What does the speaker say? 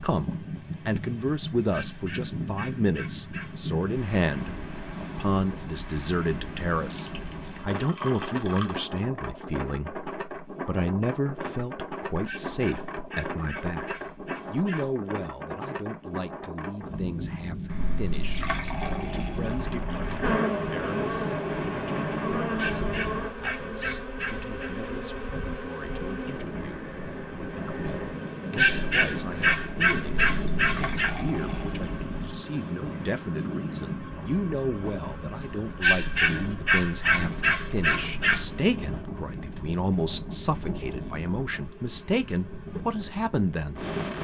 Come and converse with us for just 5 minutes, sword in hand, upon this deserted terrace. I don't know if you will understand my feeling, but I never felt quite safe at my back. You know well that I don't like to leave things half-finished. The two friends departed. Aramis returned to Paris. Athos to take measures preparatory to an interview with the Queen. Once or twice I had a feeling of intense fear for which I could perceive no definite reason. You know well that I don't like to leave things half-finished. Mistaken? Cried the Queen, almost suffocated by emotion. Mistaken? What has happened then?